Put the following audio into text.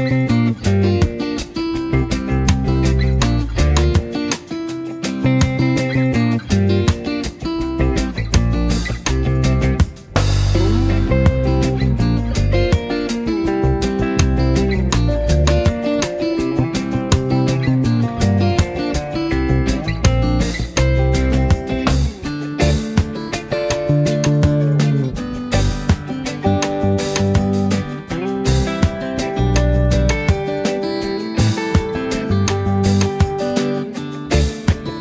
(no speech)